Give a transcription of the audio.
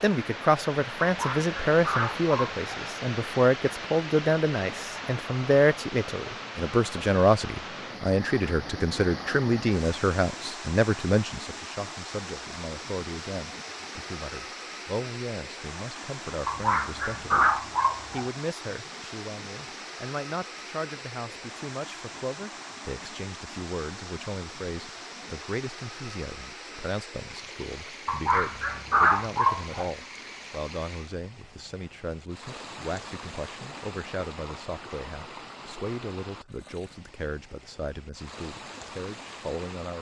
Then we could cross over to France and visit Paris and a few other places, and before it gets cold, go down to Nice, and from there to Italy. In a burst of generosity, I entreated her to consider Trimley Dean as her house, and never to mention such a shocking subject as my authority again. But she muttered, "Oh yes, we must comfort our friends respectively." He would miss her, she well knew, and might not the charge of the house be too much for Clover? They exchanged a few words, of which only the phrase, "the greatest enthusiasm," pronounced by Mrs. Gould, could be heard. They did not look at him at all, while Don Jose, with the semi-translucent, waxy complexion, overshadowed by the soft gray hat, swayed a little to the jolts of the carriage by the side of Mrs. Gould, the carriage following on our